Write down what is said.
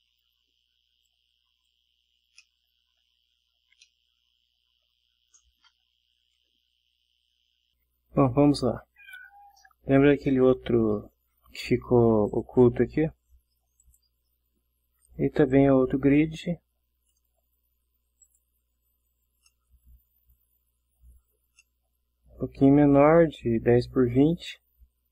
Bom, vamos lá. Lembra aquele outro que ficou oculto aqui? E também é outro grid. Um pouquinho menor, de 10 por 20.